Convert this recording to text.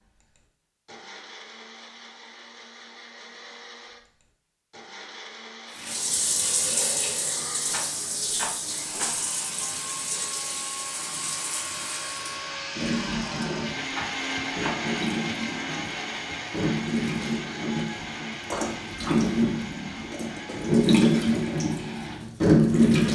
(no speech)